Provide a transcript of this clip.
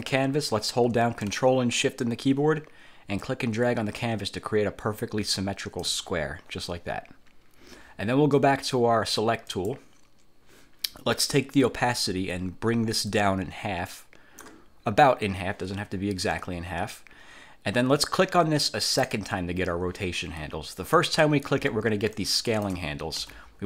canvas, let's hold down Control and Shift in the keyboard and click and drag on the canvas to create a perfectly symmetrical square, just like that. And then we'll go back to our select tool. Let's take the opacity and bring this down in half, about in half, doesn't have to be exactly in half. And then let's click on this a second time to get our rotation handles. The first time we click it, we're going to get these scaling handles.